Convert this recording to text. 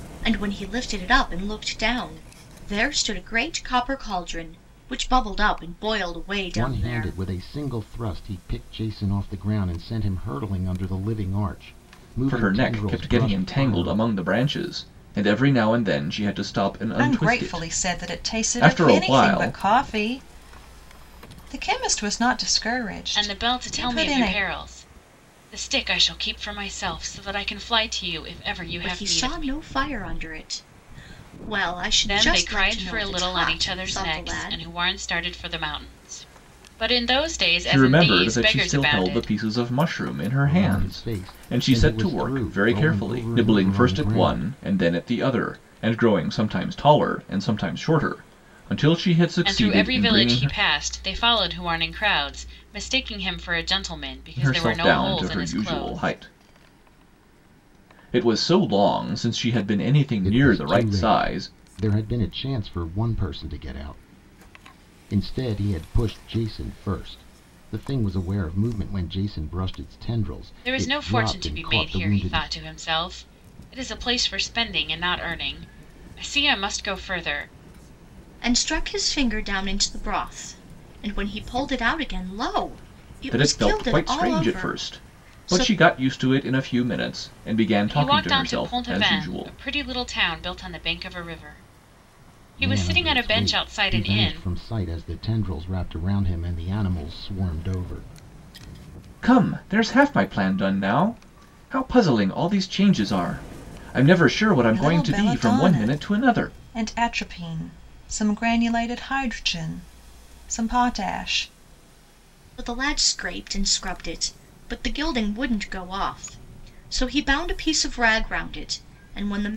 And when he lifted it up and looked down, there stood a great copper cauldron, which bubbled up and boiled away down there. One-handed, with a single thrust, he picked Jason off the ground and sent him hurtling under the living arch. For her neck kept getting entangled among the branches, and every now and then she had to stop and untwist it. Ungratefully said that it tasted of anything but coffee. The chemist was not discouraged. And the bell to tell me of your perils. The stick I shall keep for myself, so that I can fly to you if ever you have need of me. But he saw no fire under it. Well, I should just like to know. Then they cried for a little on each other's necks, and Huarn started for the mountains. But in those days, as in these, that she still held the pieces of mushroom in her hands, and she set to work very carefully, nibbling first at one and then at the other, and growing sometimes taller and sometimes shorter, until she had succeeded in bringing... And through every village he passed, they followed Huarn in crowds, mistaking him for a gentleman, because there were no holes in his clothes. Height. It was so long since she had been anything near the right size. There had been a chance for one person to get out. Instead, he had pushed Jason first. The thing was aware of movement when Jason brushed its tendrils. There is no fortune to be made here, he thought to himself. It is a place for spending and not earning. I see I must go further. And struck his finger down into the broth. And when he pulled it out again, lo! It felt quite strange at first. But she got used to it in a few minutes, and began talking to herself as usual. A pretty little town built on the bank of a river. He was sitting on a bench outside an inn. From sight as the tendrils wrapped around him and the animals swarmed over. Come, there's half my plan done now. How puzzling all these changes are. I'm never sure what I'm going to be from one minute to another. And atropine, some granulated hydrogen, some potash. But the lad scraped and scrubbed it, but the gilding wouldn't go off. So he bound a piece of rag round it, and when the